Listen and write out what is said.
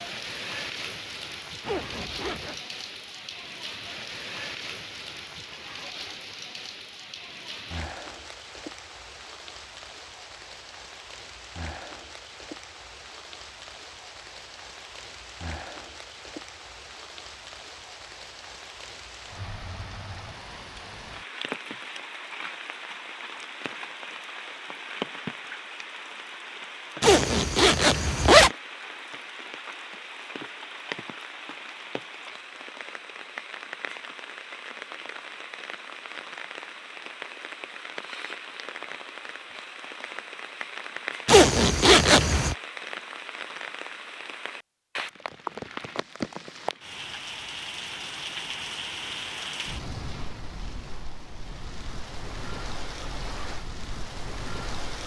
(no speech)